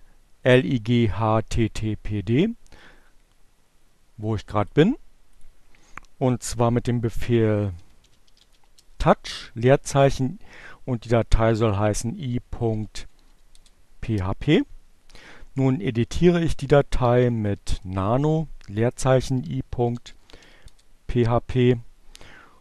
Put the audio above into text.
lig-httpd, wo ich gerade bin, und zwar mit dem Befehl touch Leerzeichen und die Datei soll heißen i.php. Nun editiere ich die Datei mit nano Leerzeichen i.php